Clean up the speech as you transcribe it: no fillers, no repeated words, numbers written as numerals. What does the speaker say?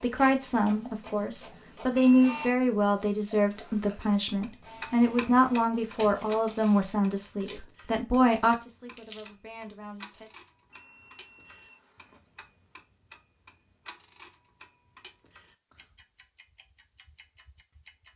They cried some, of course, but they knew very well they deserved the punishment, and it was not long before all of them were sound asleep. That boy ought to sleep with a rubber band around his head.